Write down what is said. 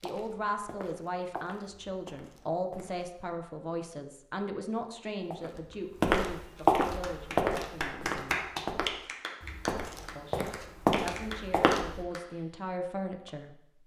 The old rascal, his wife, and his children all possessed powerful voices, and it was not strange that the Duke believed the whole village was recognizing him. Cousin Cherry composed the entire furniture,